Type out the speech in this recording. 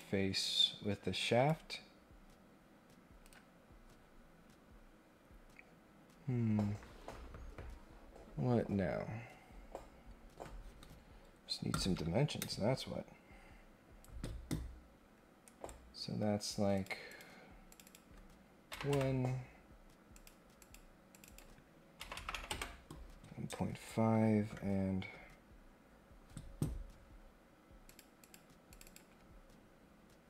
face with the shaft. What now? Just need some dimensions, that's what. So that's like 1.5 and 1.